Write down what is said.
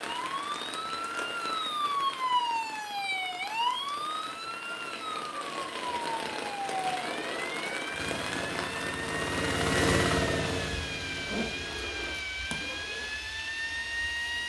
(no speech)